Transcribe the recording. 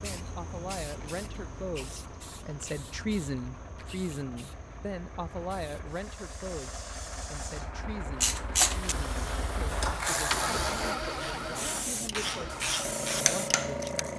Then Athaliah rent her clothes and said, "Treason, treason." Then Athaliah rent her clothes and said, "Treason, treason." To the 200 horses, 100 chariots,